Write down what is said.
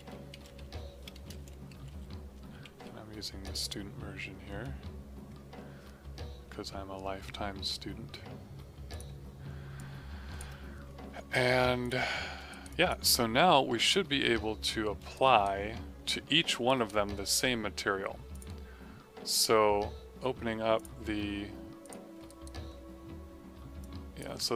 And I'm using the student version here because I'm a lifetime student. And yeah, so now we should be able to apply to each one of them the same material. So opening up the,